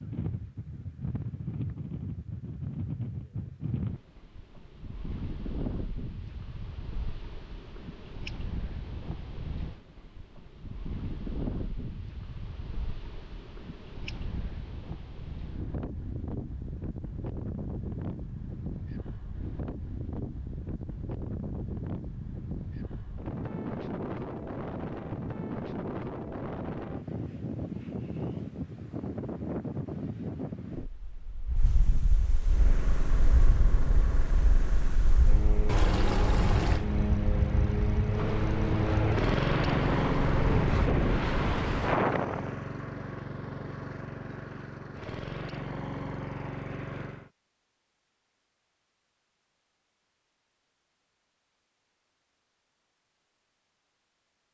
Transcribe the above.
(no speech)